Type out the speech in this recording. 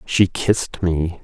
She kissed me.